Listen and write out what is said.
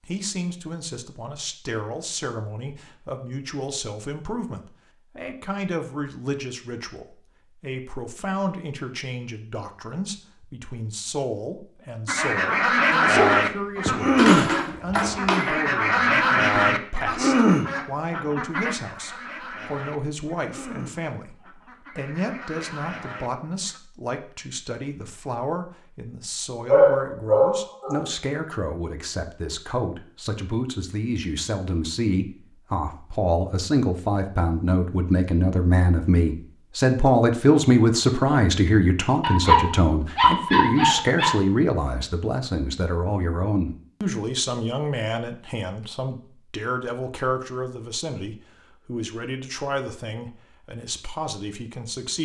He seems to insist upon a sterile ceremony of mutual self-improvement, a kind of religious ritual, a profound interchange of doctrines between soul and soul, in some curious way, the unseen border of past. Why go to his house, or know his wife and family? And yet does not the botanist like to study the flower in the soil where it grows? No scarecrow would accept this coat. Such boots as these you seldom see. Ah, Paul, a single 5-pound note would make another man of me. Said Paul, it fills me with surprise to hear you talk in such a tone. I fear you scarcely realize the blessings that are all your own. Usually some young man at hand, some daredevil character of the vicinity, who is ready to try the thing and is positive he can succeed.